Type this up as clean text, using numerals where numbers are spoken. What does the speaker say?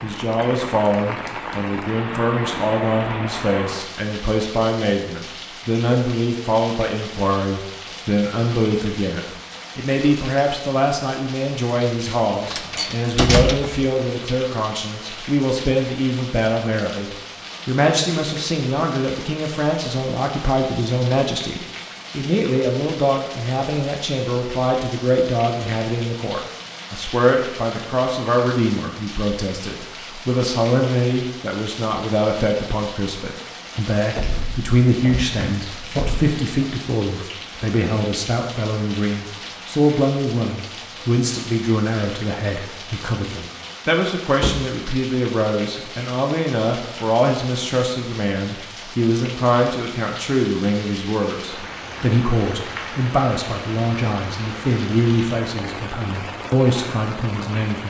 His jaw was fallen, and the grim firmness all gone from his face, and replaced by amazement, then unbelief followed by inquiry, then unbelief again. "It may be perhaps the last night we may enjoy in these halls, and as we go to the field with a clear conscience, we will spend the eve of battle merrily." "Your Majesty must have seen yonder that the King of France is only occupied with his own Majesty." Immediately a little dog inhabiting that chamber replied to the great dog inhabiting the court. "I swear it by the cross of our Redeemer," he protested, with a solemnity that was not without effect upon Crispin. And there, between the huge stems, not 50 feet before them, they beheld a stout fellow in green, sword blindly well, who instantly drew an arrow to the head and covered them. That was the question that repeatedly arose, and oddly enough, for all his mistrust of the man, he was inclined to account true the ring of his words. Then he paused, embarrassed by the large eyes and the thin, weary face of his companion. A voice cried upon his name from